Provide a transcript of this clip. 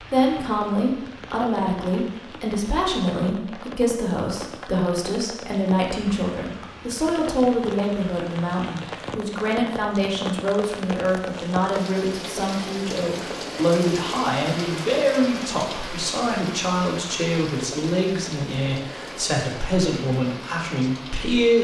Then calmly, automatically, and dispassionately, he kissed the host, the hostess, and their 19 children. The soil told of the neighborhood of the mountain, whose granite foundations rose from the earth with the knotted roots of some huge oak. Loaded high at the very top, beside a child's chair with its legs in the air, sat a peasant woman uttering piercing